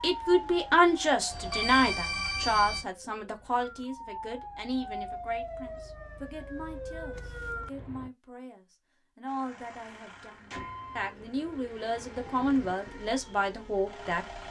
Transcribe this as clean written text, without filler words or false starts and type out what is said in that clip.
It would be unjust to deny that Charles had some of the qualities of a good and even of a great prince. Forget my tears, forget my prayers, and all that I have done. The new rulers of the Commonwealth, led by the hope that